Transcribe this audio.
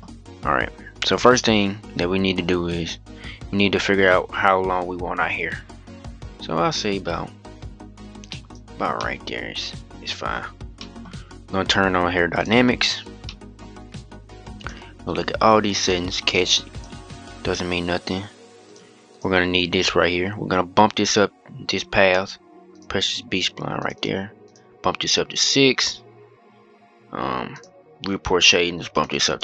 Alright, so first thing that we need to do is we need to figure out how long we want our hair. So I'll say about right there is fine. I'm gonna turn on hair dynamics. We'll look at all these settings. Catch doesn't mean nothing. We're gonna need this right here. We're gonna bump this up this path. Press this B spline right there. Bump this up to 6. Viewport shading. Just bump this up